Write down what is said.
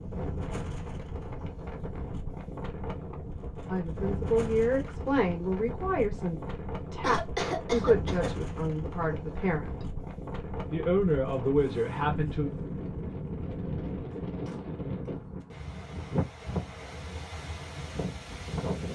The principle here explained will require some tact and good judgment on the part of the parent. The owner of the wizard happened to...